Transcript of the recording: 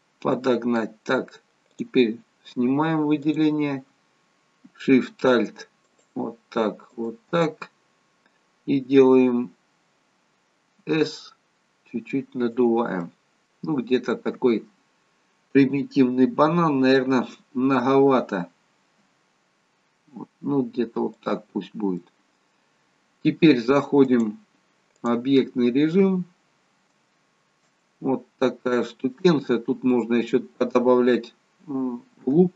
подогнать. Так, теперь снимаем выделение. Shift-Alt. Вот так, вот так. И делаем S. Чуть-чуть надуваем. Ну, где-то такой примитивный банан, наверное, многовато. Ну, где-то вот так пусть будет. Теперь заходим в объектный режим. Вот такая штукенция. Тут можно еще подобавлять луп.